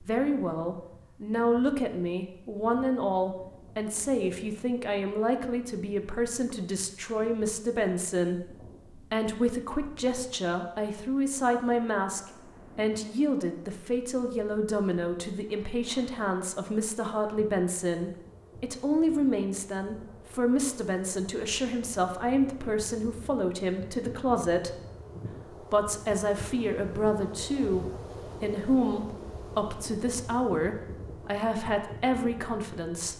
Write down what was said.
Very well. Now look at me, one and all, and say if you think I am likely to be a person to destroy Mr. Benson." And with a quick gesture, I threw aside my mask and yielded the fatal yellow domino to the impatient hands of Mr. Hartley Benson. It only remains, then, for Mr. Benson to assure himself I am the person who followed him to the closet. But as I fear a brother too, in whom, up to this hour, I have had every confidence,